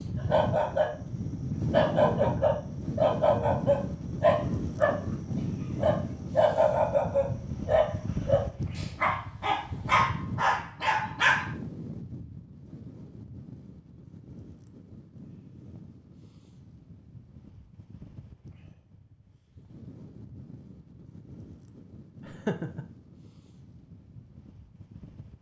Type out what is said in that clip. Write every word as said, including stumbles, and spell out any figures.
(no speech)